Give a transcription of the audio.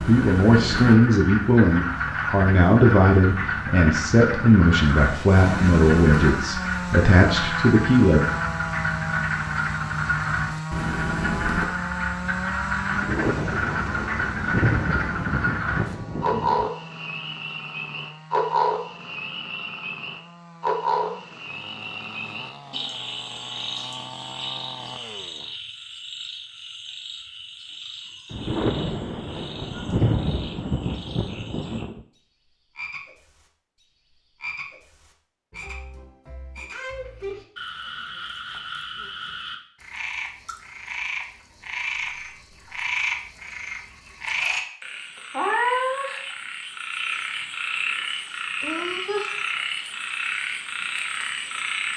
The more strings of equal length are now divided and set in motion by flat metal wedges attached to the key lever.